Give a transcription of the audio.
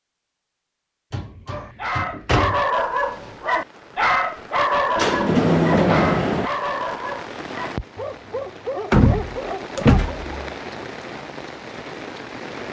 (no speech)